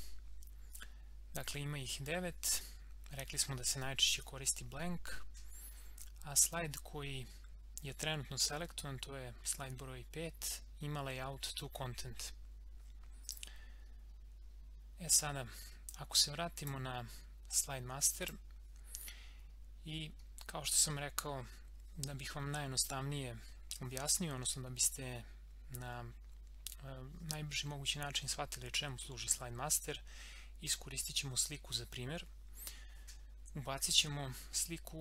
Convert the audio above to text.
Dakle, ima ih 9. Rekli smo da se najčešće koristi blank, a slajd koji je trenutno selektovan, to je slajd broj 5, ima layout to content. Sada, ako se vratimo na slide master i kao što sam rekao, da bih vam najjednostavnije objasnio, odnosno da biste na najbrži mogući način shvatili čemu služi slide master, iskoristit ćemo sliku za primjer. Ubacit ćemo sliku